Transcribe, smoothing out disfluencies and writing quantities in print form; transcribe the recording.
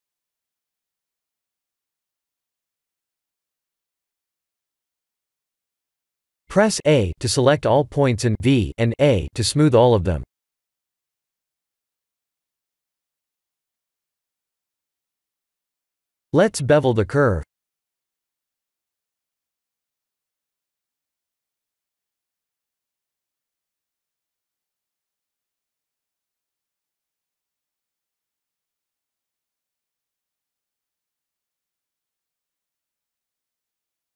Press A to select all points and V and A to smooth all of them. Let's bevel the curve.